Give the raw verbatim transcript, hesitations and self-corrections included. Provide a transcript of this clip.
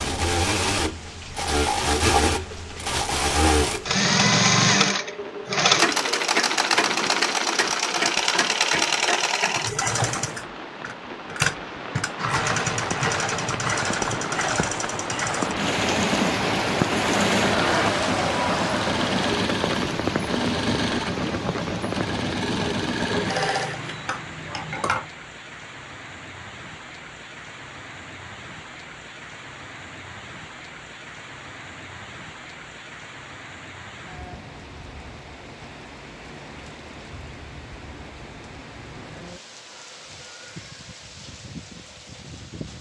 (no speech)